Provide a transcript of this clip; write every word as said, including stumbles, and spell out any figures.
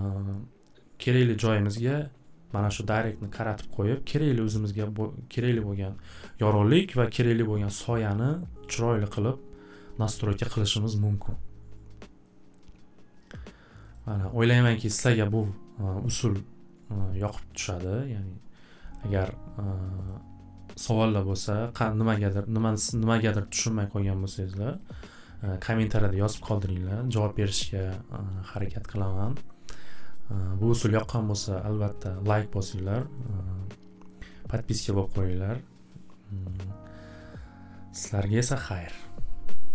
kerakli joyimizga mana shu direktni qaratib qo'yib, kerakli o'zimizga kerakli bo'lgan yorug'lik va kerakli bo'lgan soyani chiroyli qilib nastroyka qilishimiz mumkin. Mana o'ylaymanki, sizlarga bu usul yoqib tushadi. Ya'ni agar savollar bo'lsa, nimagadir, nimagadir tushunmay qolgan bo'lsangizlar, kommentariyada yozib qoldiringlar, javob berishga harakat qilaman. Bu usul yoqqan bo'lsa, albatta like bosinglar, podpiska bo'lib qo'yinglar. Sizlarga esa xayr.